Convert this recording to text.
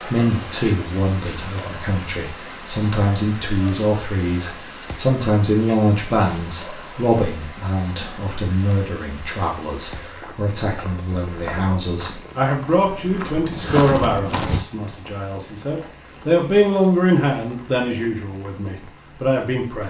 Many too wandered about the country, sometimes in 2s or 3s, sometimes in large bands, robbing and often murdering travellers or attacking lonely houses. "I have brought you 20 score of arrows, Master Giles," he said. "They have been longer in hand than is usual with me, but I have been pressed.